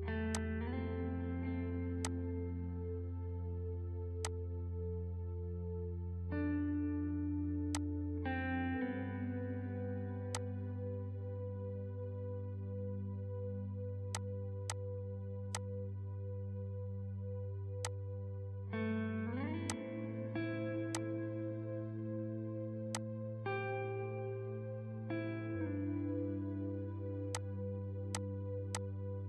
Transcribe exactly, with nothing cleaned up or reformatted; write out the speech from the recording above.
(no speech)